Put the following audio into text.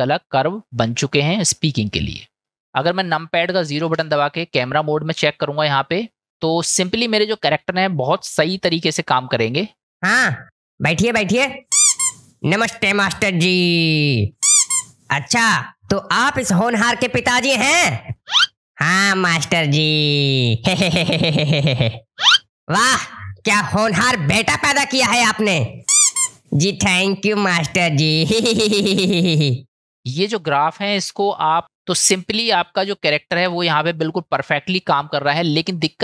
अलग कर्व बन चुके हैं स्पीकिंग के लिए। अगर मैं नमपैड का 0 बटन दबा के कैमरा मोड में चेक करूंगा यहाँ पे, तो सिंपली मेरे जो कैरेक्टर हैं बहुत सही तरीके से काम करेंगे। हाँ बैठिए बैठिए। नमस्ते मास्टर जी। अच्छा तो आप इस होनहार के पिताजी हैं? हाँ मास्टर जी। वाह क्या होनहार बेटा पैदा किया है आपने। जी थैंक यू मास्टर जी। ये जो ग्राफ है इसको आप तो सिंपली आपका जो कैरेक्टर है वो यहाँ पे बिल्कुल परफेक्टली काम कर रहा है, लेकिन दिक्कत